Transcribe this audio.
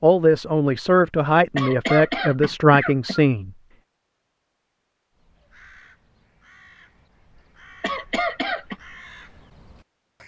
All this only served to heighten the effect of this striking scene.